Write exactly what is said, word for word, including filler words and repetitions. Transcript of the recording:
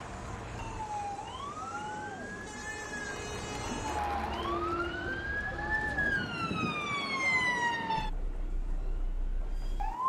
(no speech)